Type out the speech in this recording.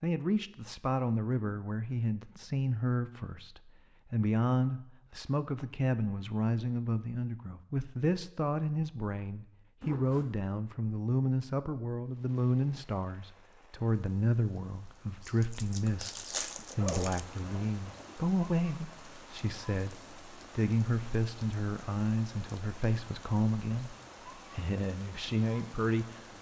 They had reached the spot on the river where he had seen her first, and beyond, the smoke of the cabin was rising above the undergrowth. With this thought in his brain, he rode down from the luminous upper world of the moon and stars toward the nether world of drifting mists and black ravines. "Go away," she said, digging her fist into her eyes until her face was calm again. "If she ain't pretty,